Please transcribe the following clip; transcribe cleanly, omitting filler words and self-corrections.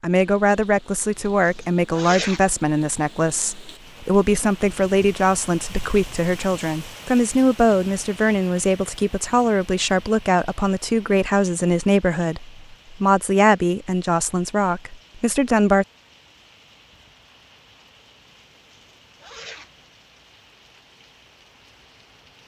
I may go rather recklessly to work and make a large investment in this necklace. It will be something for Lady Jocelyn to bequeath to her children." From his new abode, Mr. Vernon was able to keep a tolerably sharp lookout upon the two great houses in his neighborhood, Maudsley Abbey and Jocelyn's Rock. Mr. Dunbar